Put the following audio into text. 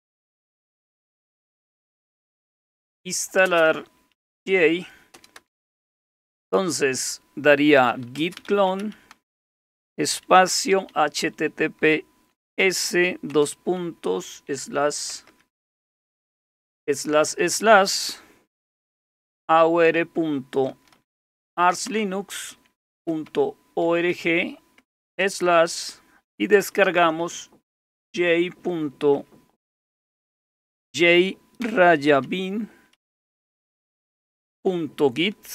instalar GA. Entonces daría git clone espacio https://aur.arslinux.org/ y descargamos j.bin.git